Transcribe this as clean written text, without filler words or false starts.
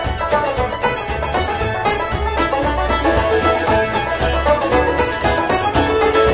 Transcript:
(no speech)